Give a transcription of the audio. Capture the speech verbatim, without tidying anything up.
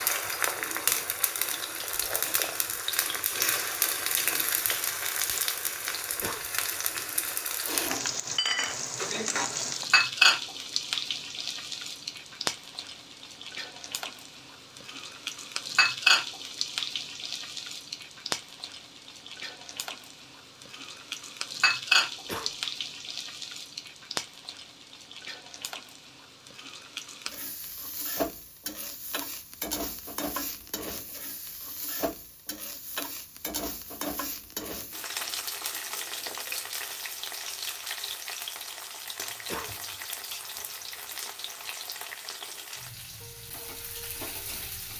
(no speech)